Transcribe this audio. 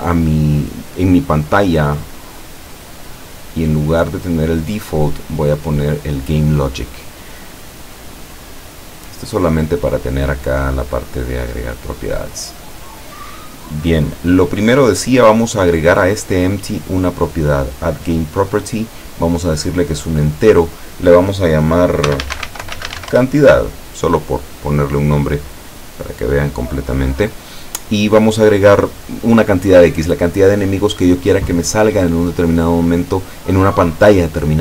en mi pantalla, y en lugar de tener el default voy a poner el Game Logic. Esto es solamente para tener acá la parte de agregar propiedades. Bien, lo primero decía, vamos a agregar a este empty una propiedad, add game property. Vamos a decirle que es un entero, le vamos a llamar cantidad, solo por ponerle un nombre para que vean completamente. Y vamos a agregar una cantidad X, la cantidad de enemigos que yo quiera que me salgan en un determinado momento en una pantalla determinada.